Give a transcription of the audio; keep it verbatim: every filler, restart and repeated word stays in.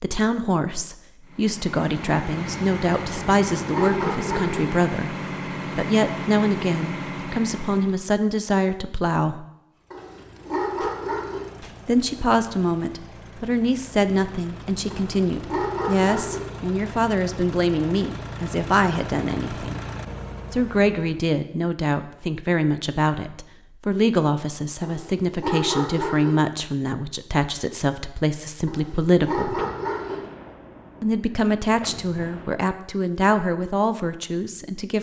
The town horse, used to gaudy trappings, no doubt despises the work of his country brother, but yet now and again comes upon him a sudden desire to plough. Then she paused a moment, but her niece said nothing, and she continued, "Yes, and your father has been blaming me, as if I had done anything." Sir Gregory did, no doubt, think very much about it, for legal offices have a signification differing much from that which attaches itself to places simply political. When they had become attached to her, were apt to endow her with all virtues, and to give